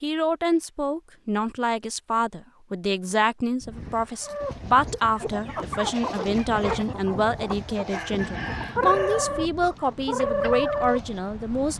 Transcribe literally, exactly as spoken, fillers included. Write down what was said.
He wrote and spoke not like his father, with the exactness of a professor, but after the fashion of intelligent and well-educated gentlemen. Among these feeble copies of a great original, the most